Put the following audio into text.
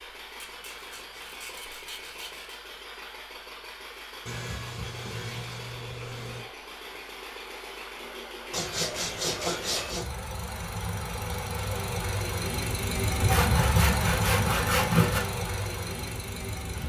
(no speech)